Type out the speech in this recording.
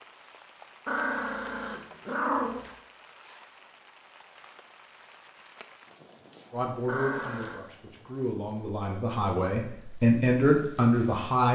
Broad border of underbrush which grew along the line of the highway and entered under the high